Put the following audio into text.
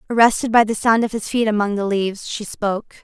Arrested by the sound of his feet among the leaves, she spoke.